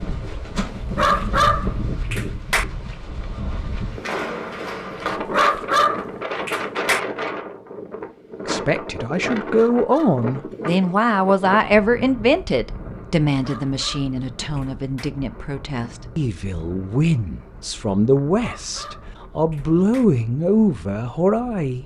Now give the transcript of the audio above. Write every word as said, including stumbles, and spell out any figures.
Expected I should go on. Then why was I ever invented? Demanded the machine in a tone of indignant protest. Evil winds from the west are blowing over Horai.